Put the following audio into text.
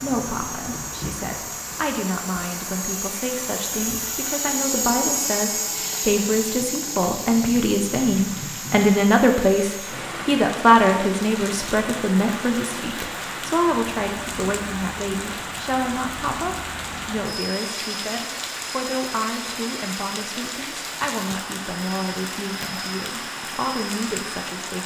"No, Papa," she said, "I do not mind when people say such things, because I know the Bible says, 'Favor is deceitful, and beauty is vain.' And in another place, 'He that flattereth his neighbor spreadeth a net for his feet.' So I will try to keep away from that lady. Shall I not, Papa?" "No, dearest," he said, "for though I, too, am fond of sweet things, I will not eat them while I refuse them to you. Father needed such a safe